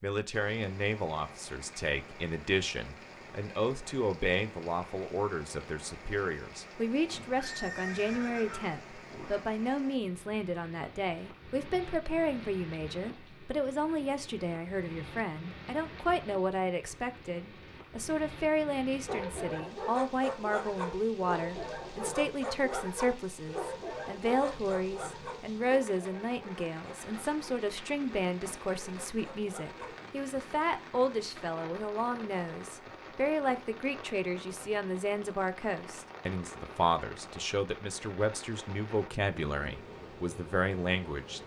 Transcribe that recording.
Military and naval officers take, in addition, an oath to obey the lawful orders of their superiors. We reached Reshchuk on January 10th, but by no means landed on that day. We've been preparing for you, Major, but it was only yesterday I heard of your friend. I don't quite know what I had expected. A sort of fairyland eastern city, all white marble and blue water, and stately Turks in surplices, and veiled houris, and roses and nightingales, and some sort of string band discoursing sweet music. He was a fat, oldish fellow with a long nose, very like the Greek traders you see on the Zanzibar coast. And the fathers to show that Mr. Webster's new vocabulary was the very language